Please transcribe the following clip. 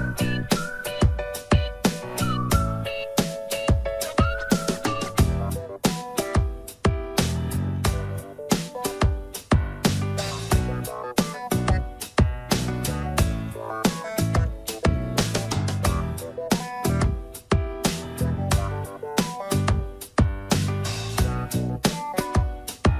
(no speech)